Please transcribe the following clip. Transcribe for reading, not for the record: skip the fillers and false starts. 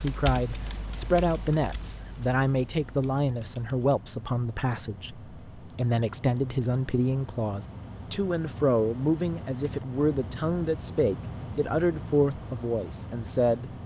he cried. "Spread out the nets, that I may take the lioness and her whelps upon the passage," and then extended his unpitying claws. To and fro, moving as if it were the tongue that spake, it uttered forth a voice, and said,